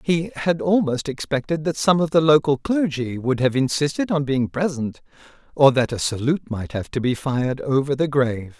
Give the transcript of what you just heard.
He had almost expected that some of the local clergy would have insisted on being present, or that a salute might have to be fired over the grave.